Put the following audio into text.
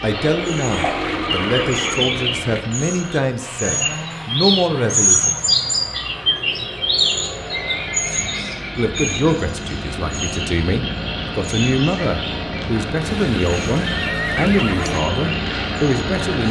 I tell you now, the Lettish soldiers have many times said, no more revolutions. Look, but your gratitude is likely to do me. I've got a new mother, who's better than the old one, and a new father, who is better than